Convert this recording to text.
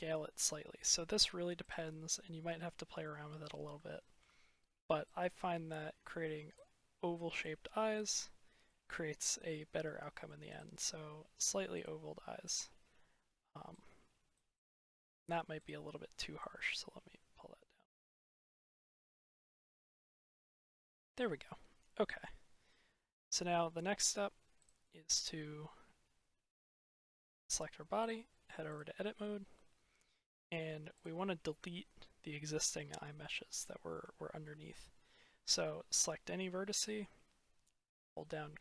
scale it slightly. So this really depends, and you might have to play around with it a little bit. But I find that creating oval-shaped eyes creates a better outcome in the end. So slightly ovaled eyes. That might be a little bit too harsh, so let me pull that down. There we go. Okay. So now the next step is to select our body, head over to edit mode, and we want to delete the existing eye meshes that were underneath. So select any vertice, hold down